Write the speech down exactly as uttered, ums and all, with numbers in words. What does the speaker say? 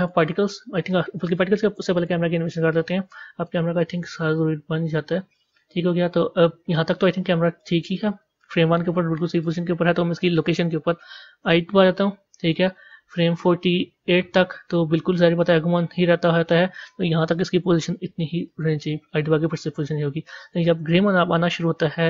Particles I think बल्कि particles से पहले कैमरा की इन्वेस्टिगेशन कर लेते हैं। अब कैमरा का आई थिंक सारा जरूरी बन जाता है। ठीक हो गया, तो अब यहाँ तक तो आई थिंक कैमरा ठीक ही है, फ्रेम वन के ऊपर बिल्कुल सही पोजीशन के ऊपर है। तो मैं इसकी लोकेशन के ऊपर आई टू आ जाता हूँ। ठीक है, फ्रेम फोर्टी एट तक तो बिल्कुल सारी पता है एगमन ही रहता होता है, तो यहाँ तक इसकी पोजीशन इतनी ही रहनी चाहिए, आई टू आगे फिर से पोजीशन ही होगी। लेकिन जब ग्रे मोन आना शुरू होता है